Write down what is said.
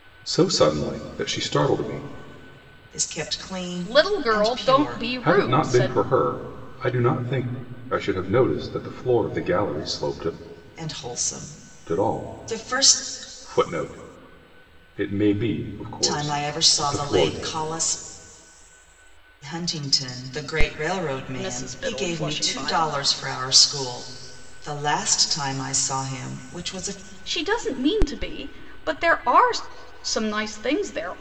so suddenly that she startled me. Is kept clean. Little girl, don't be rude. Had it not been for her, I do not think I should have noticed that the floor of the gallery sloped and wholesome at all. The first footnote. It may be, of course, time I ever saw the late Collis Huntington, the great railroad man. He gave me $2 for our school. The last time I saw him, which was She doesn't mean to be, but there are some nice things there.